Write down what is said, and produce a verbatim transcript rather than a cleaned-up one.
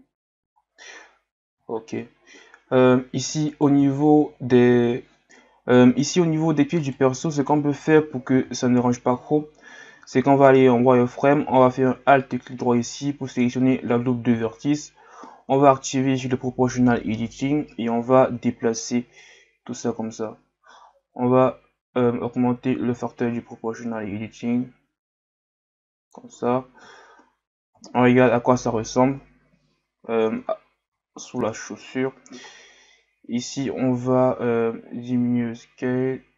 Ok. Euh, ici au niveau des euh, ici au niveau des pieds du perso, ce qu'on peut faire pour que ça ne range pas trop, c'est qu'on va aller en wireframe, on va faire un alt clic droit ici pour sélectionner la loupe de vertice. On va activer le proportional editing et on va déplacer tout ça comme ça. On va euh, augmenter le facteur du proportional editing comme ça. On regarde à quoi ça ressemble euh, sous la chaussure. Ici on va euh, diminuer le scale